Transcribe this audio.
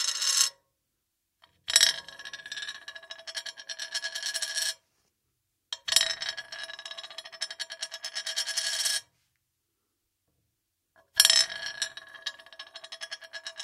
(no speech)